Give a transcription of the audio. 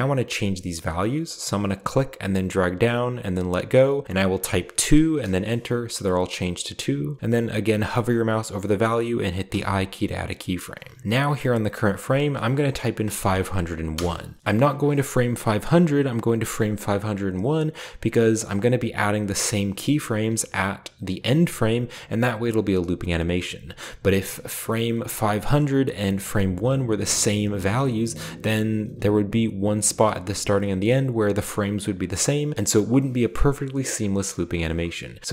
I want to change these values, so I'm going to click and then drag down and then let go, and I will type 2 and then enter, so they're all changed to 2, and then again hover your mouse over the value and hit the I key to add a keyframe. Now here on the current frame, I'm going to type in 501. I'm not going to frame 500, I'm going to frame 501 because I'm going to be adding the same keyframes at the end frame, and that way it'll be a looping animation. But if frame 500 and frame 1 were the same values, then there would be one spot at the starting and the end where the frames would be the same, and so it wouldn't be a perfectly seamless looping animation. So